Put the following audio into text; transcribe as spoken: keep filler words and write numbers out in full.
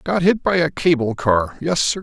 Got hit by a cable car. Yes, sir.